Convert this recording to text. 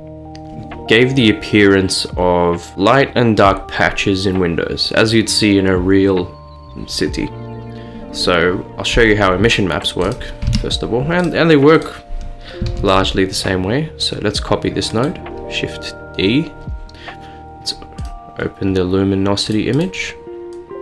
gave the appearance of light and dark patches in windows, as you'd see in a real city. So I'll show you how emission maps work, first of all, and they work largely the same way. So let's copy this node, Shift D. Let's open the luminosity image.